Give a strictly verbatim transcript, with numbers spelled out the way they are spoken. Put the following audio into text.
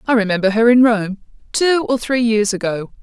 I remember her in Rome, two or three years ago.